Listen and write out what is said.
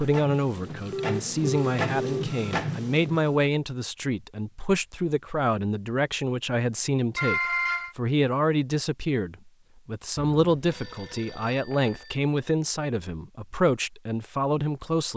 Putting on an overcoat and seizing my hat and cane, I made my way into the street and pushed through the crowd in the direction which I had seen him take, for he had already disappeared. With some little difficulty I at length came within sight of him, approached, and followed him closely